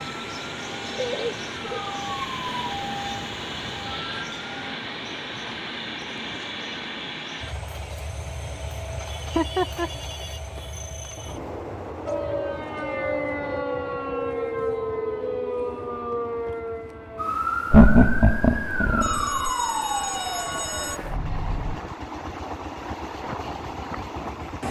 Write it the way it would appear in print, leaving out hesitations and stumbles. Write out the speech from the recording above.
(no speech)